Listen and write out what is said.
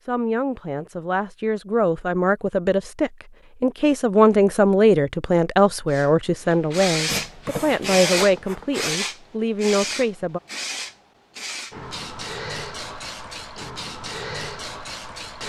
Some young plants of last year's growth I mark with a bit of stick, in case of wanting some later to plant elsewhere or to send away. The plant dies away completely, leaving no trace above.